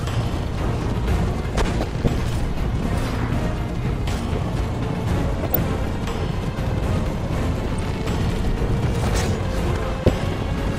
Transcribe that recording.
(no speech)